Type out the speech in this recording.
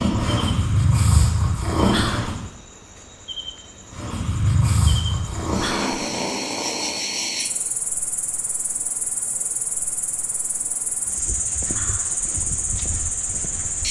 (no speech)